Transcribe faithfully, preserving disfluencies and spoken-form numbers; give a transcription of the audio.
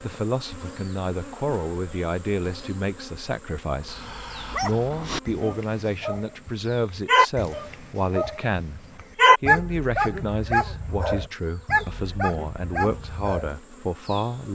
The philosopher can neither quarrel with the idealist who makes the sacrifice, nor the organization that preserves itself while it can. He only recognizes what is true, suffers more and works harder for far